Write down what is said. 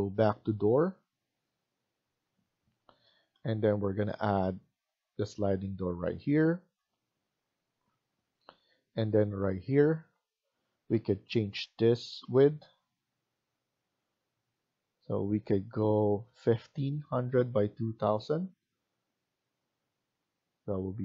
Go back to door, and then we're gonna add the sliding door right here, and then right here we could change this width. So we could go 1500 by 2000. That will be